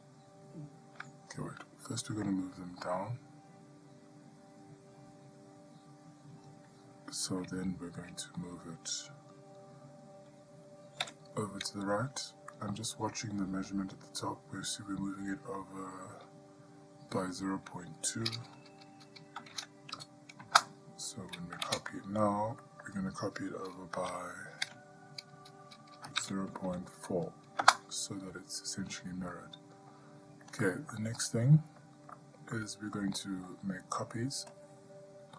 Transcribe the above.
Okay, wait. First we're going to move them down. So then we're going to move it over to the right. I'm just watching the measurement at the top. We see we're moving it over by 0.2. So when we copy it now, we're going to copy it over by 0.4 so that it's essentially mirrored. Okay, the next thing is we're going to make copies.